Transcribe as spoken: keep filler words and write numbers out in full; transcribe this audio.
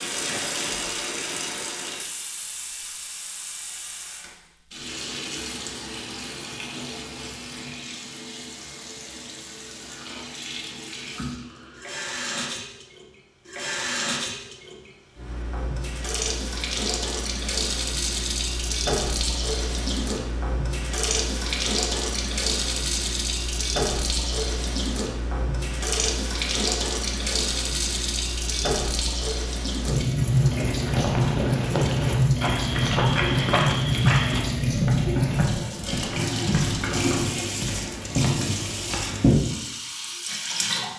(no speech)